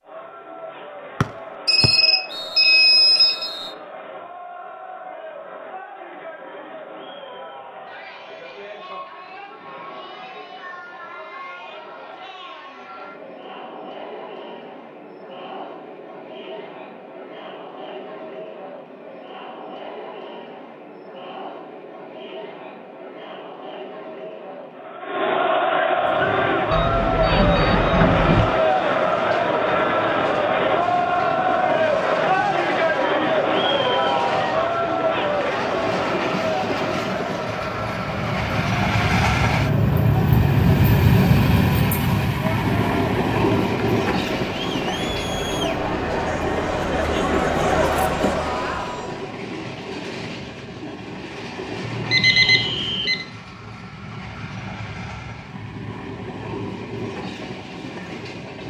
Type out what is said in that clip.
(no speech)